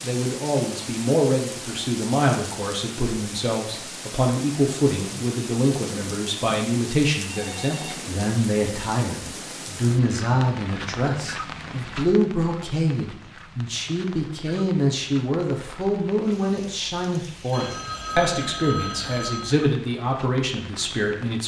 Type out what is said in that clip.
they would always be more ready to pursue the milder course of putting themselves upon an equal footing with the delinquent members by an imitation of that example. Then they attired Dunyazad in a dress of blue brocade, and she became as she were the full moon when it shineth forth. Past experience has exhibited the operation of this spirit in its